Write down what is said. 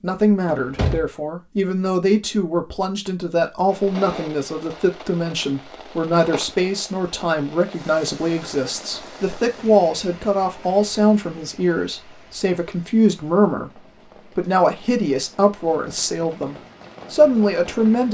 Nothing mattered, therefore, even though they too were plunged into that awful nothingness of the fifth dimension, where neither space nor time recognizably exists. The thick walls had cut off all sound from his ears, save a confused murmur, but now a hideous uproar assailed them. Suddenly a tremendous